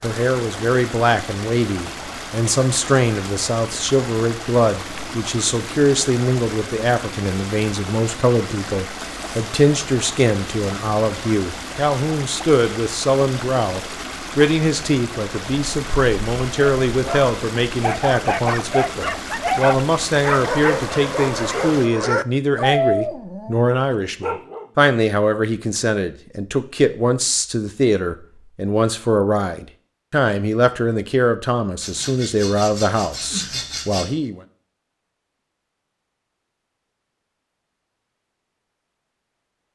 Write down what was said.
Her hair was very black and wavy, and some strain of the South's chivalric blood, which is so curiously mingled with the African in the veins of most colored people, had tinged her skin to an olive hue. Calhoun stood with sullen brow, gritting his teeth like a beast of prey momentarily withheld from making attack upon its victim, while the mustanger appeared to take things as coolly as if neither angry nor an Irishman. Finally, however, he consented, and took Kit once to the theater and once for a ride. Time he left her in the care of Thomas as soon as they were out of the house, while he went.